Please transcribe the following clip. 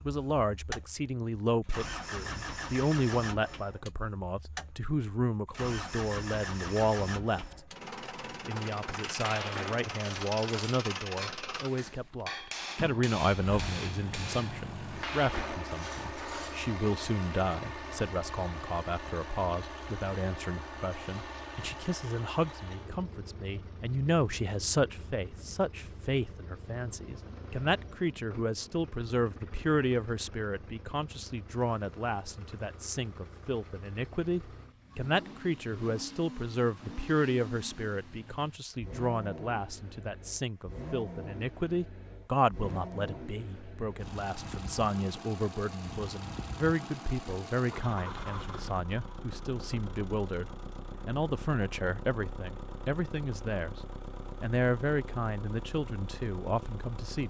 It was a large but exceedingly low-pitched room, the only one let by the Capernaumovs, to whose room a closed door led in the wall on the left. In the opposite side on the right-hand wall was another door, always kept locked. Katerina Ivanovna is in consumption, rapid consumption. She will soon die, said Raskolnikov after a pause, without answering the question. And she kisses and hugs me, comforts me, and you know she has such faith in her fancies. Can that creature who has still preserved the purity of her spirit be consciously drawn at last into that sink of filth and iniquity? Can that creature who has still preserved the purity of her spirit be consciously drawn at last into that sink of filth and iniquity? God will not let it be, broke at last from Sonia's overburdened bosom. Very good people, very kind, answered Sonia, who still seemed bewildered. And all the furniture, everything is theirs. And they are very kind, and the children, too, often come to see